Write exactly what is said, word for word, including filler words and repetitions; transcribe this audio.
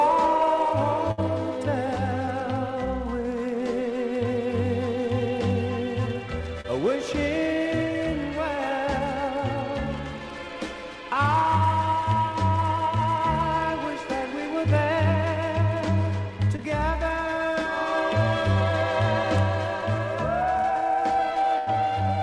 (no speech)